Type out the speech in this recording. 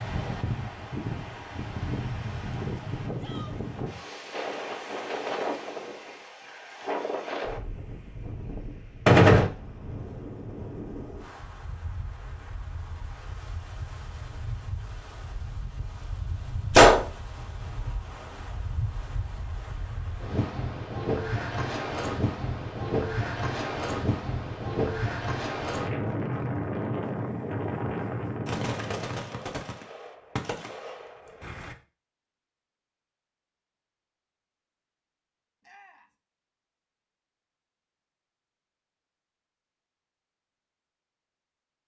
(no speech)